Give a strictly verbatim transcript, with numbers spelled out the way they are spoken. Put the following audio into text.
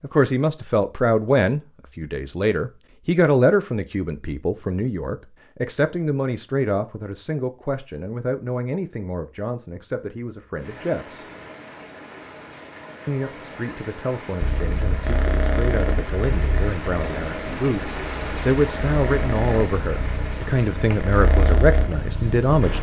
Of course, he must have felt proud when, a few days later, he got a letter from the Cuban people from New York, accepting the money straight off without a single question and without knowing anything more of Johnson except that he was a friend of Jeff's. Up the street to the telephone exchange in a suit that was straight out of a delineator in brown American boots, there was style written all over her, the kind of thing that Merrick was a recognized and did homage